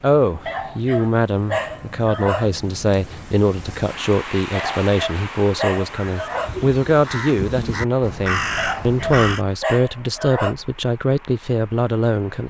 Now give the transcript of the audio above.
"Oh, you, madam," the Cardinal hastened to say, in order to cut short the explanation he foresaw was coming. "With regard to you, that is another thing, entwined by a spirit of disturbance which I greatly fear blood alone can